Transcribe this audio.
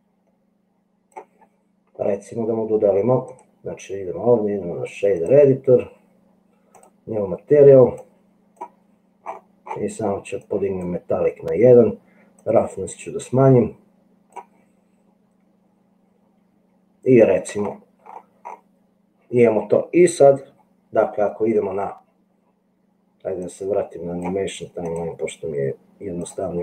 Recimo da mu dodelimo, znači idemo ovdje, idemo na shader editor, njemo material i samo ću podignuti metalik na 1, roughness ću da smanjim i recimo imamo to. I sad, dakle, ako idemo na, ajde da se vratim na animation timeline, pošto mi je jednostavno